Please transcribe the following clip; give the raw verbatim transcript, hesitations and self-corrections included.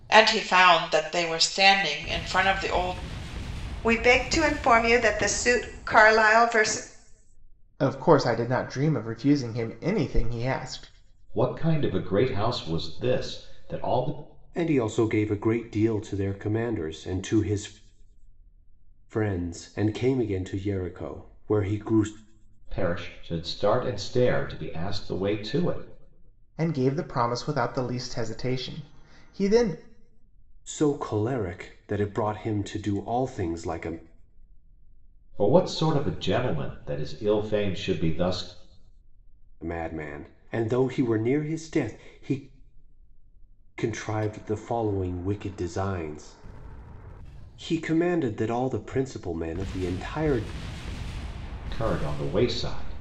and he found that they were standing in front of the old... We beg to inform you that the suit Carlyle versus... Of course I did not dream of refusing him anything he asked. What kind of a great house was this, that all the... And he also gave a great deal to their commanders and to his friends, and came again to Jericho, where he grew... Parrish should start and stare to be asked the way to it. And gave the promise without the least hesitation. He then... So choleric that it brought him to do all things like a... For what sort of a gentleman that is ill-famed should be thus... A madman, and though he were near his death, he contrived the following wicked designs. He commanded that all the principal men of the entire... occurred on the wayside,